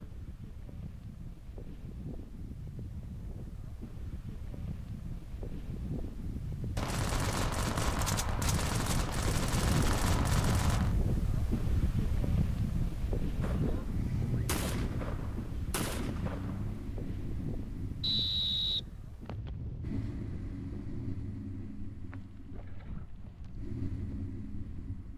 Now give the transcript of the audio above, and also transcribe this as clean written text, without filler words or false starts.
(no speech)